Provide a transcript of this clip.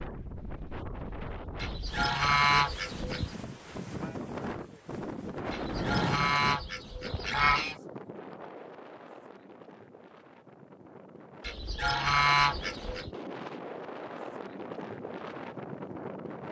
(no speech)